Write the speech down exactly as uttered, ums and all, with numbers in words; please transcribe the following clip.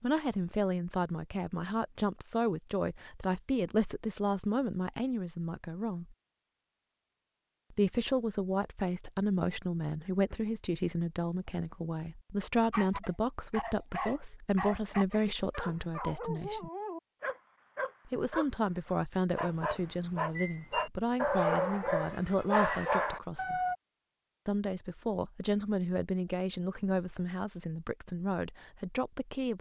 When I had him fairly inside my cab, my heart jumped so with joy that I feared lest at this last moment my aneurysm might go wrong. The official was a white-faced, unemotional man who went through his duties in a dull, mechanical way. Lestrade mounted the box, whipped up the horse, and brought us in a very short time to our destination. It was some time before I found out where my two gentlemen were living, but I inquired and inquired until at last I dropped across them. Some days before, a gentleman who had been engaged in looking over some houses in the Brixton Road had dropped the key of